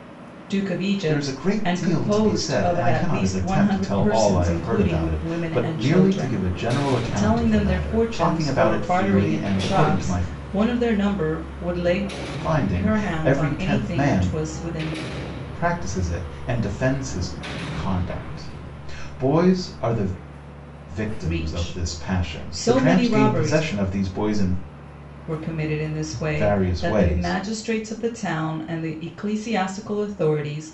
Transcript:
Duke of Egypt, and composed of at least 100 persons, including women and children, telling them their fortunes for bartering in shops. One of their number would lay her hands on anything which was within. Practices it and defends his conduct. Boys are the victims of this passion. So many robberies possession of these boys were committed in this way that the magistrates of the town and the ecclesiastical authorities